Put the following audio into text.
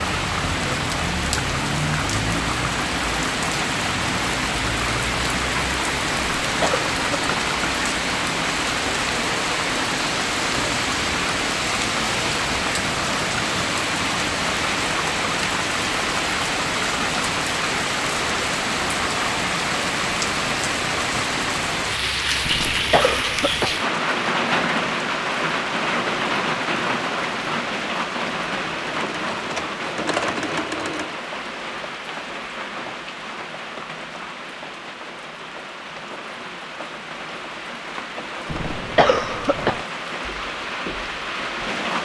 (no speech)